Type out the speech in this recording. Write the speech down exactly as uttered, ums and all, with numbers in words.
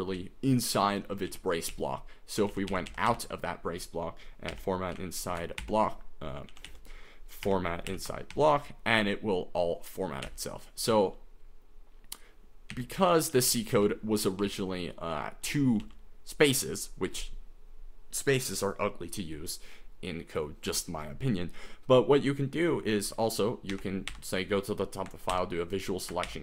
inside of its brace block. So if we went out of that brace block and format inside block, uh, format inside block, and it will all format itself. So because the C code was originally uh, two spaces, which spaces are ugly to use in code, just my opinion, but what you can do is also you can say go to the top of the file, do a visual selection